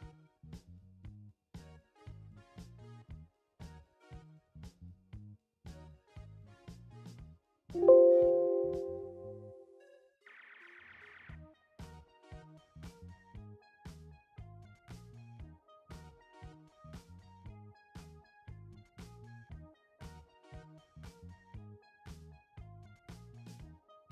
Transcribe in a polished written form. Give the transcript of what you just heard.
(no speech)